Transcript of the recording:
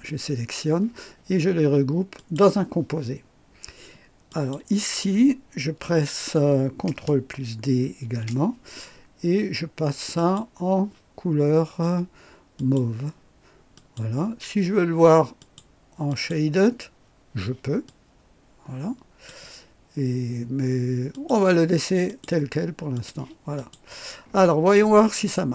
Je sélectionne et je les regroupe dans un composé. Alors ici, je presse CTRL plus D également et je passe ça en couleur mauve. Voilà. Si je veux le voir en shaded, je peux. Voilà. Mais on va le laisser tel quel pour l'instant. Voilà. Alors voyons voir si ça marche.